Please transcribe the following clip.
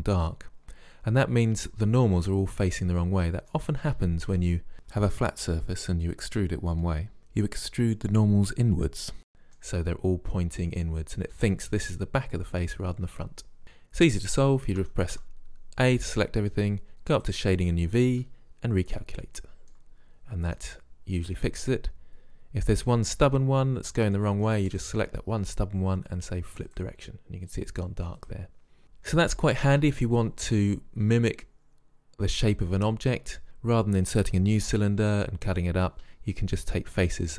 dark. And that means the normals are all facing the wrong way. That often happens when you have a flat surface and you extrude it one way. You extrude the normals inwards, so they're all pointing inwards, and it thinks this is the back of the face rather than the front. It's easy to solve. You just press A to select everything, go up to shading and UV, and recalculate. And that usually fixes it. If there's one stubborn one that's going the wrong way, you just select that one stubborn one and say flip direction, and you can see it's gone dark there. So that's quite handy if you want to mimic the shape of an object. Rather than inserting a new cylinder and cutting it up, you can just take faces